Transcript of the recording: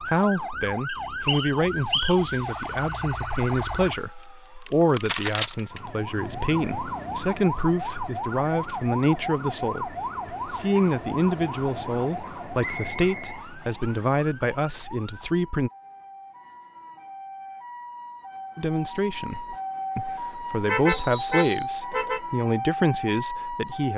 How, then, can we be right in supposing that the absence of pain is pleasure, or that the absence of pleasure is pain? The second proof is derived from the nature of the soul, seeing that the individual soul, like the state, has been divided by us into three principles. Demonstration, for they both have slaves. The only difference is that he